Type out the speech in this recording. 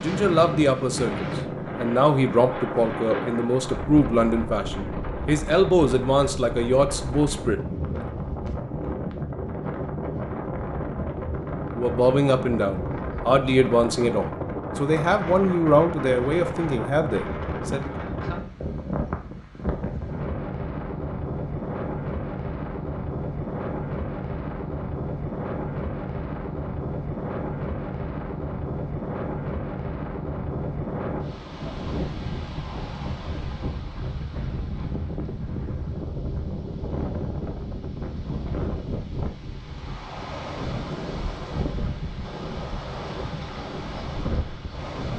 Ginger loved the upper circuit, and now he romped to polka in the most approved London fashion. His elbows advanced like a yacht's bowsprit, were bobbing up and down, hardly advancing at all. So they have one new round to their way of thinking, have they? Said.